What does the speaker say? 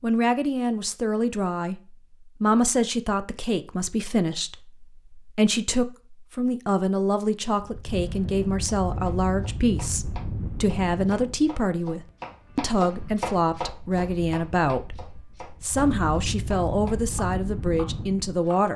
When Raggedy Ann was thoroughly dry, Mama said she thought the cake must be finished, and she took from the oven a lovely chocolate cake and gave Marcella a large piece to have another tea party with. Tugged and flopped Raggedy Ann about. Somehow she fell over the side of the bridge into the water.